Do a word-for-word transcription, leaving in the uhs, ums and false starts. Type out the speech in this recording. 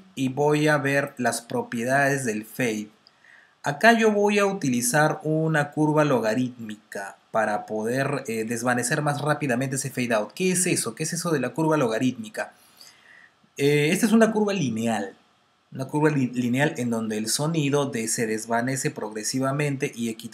y voy a ver las propiedades del fade. Acá yo voy a utilizar una curva logarítmica para poder eh, desvanecer más rápidamente ese fade out. ¿Qué es eso? ¿Qué es eso de la curva logarítmica? Eh, esta es una curva lineal. Una curva li lineal en donde el sonido de, se desvanece progresivamente y equitativamente